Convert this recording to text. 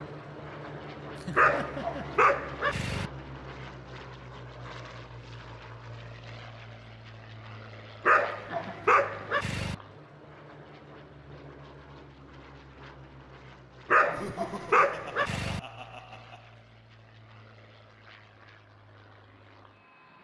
(no speech)